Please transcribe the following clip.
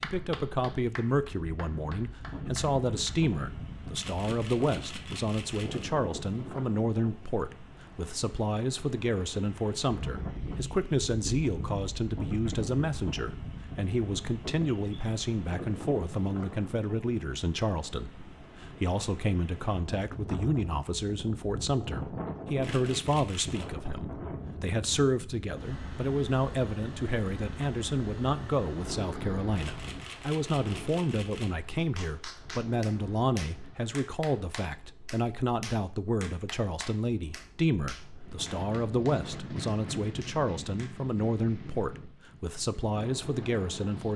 He picked up a copy of the Mercury one morning and saw that a steamer, the Star of the West, was on its way to Charleston from a northern port, with supplies for the garrison in Fort Sumter. His quickness and zeal caused him to be used as a messenger, and he was continually passing back and forth among the Confederate leaders in Charleston. He also came into contact with the Union officers in Fort Sumter. He had heard his father speak of him. They had served together, but it was now evident to Harry that Anderson would not go with South Carolina. I was not informed of it when I came here, but Madame Delaunay has recalled the fact, and I cannot doubt the word of a Charleston lady. Steamer, the Star of the West, was on its way to Charleston from a northern port, with supplies for the garrison in Fort